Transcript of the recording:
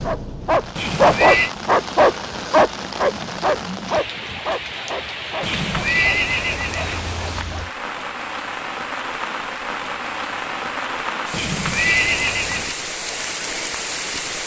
(no speech)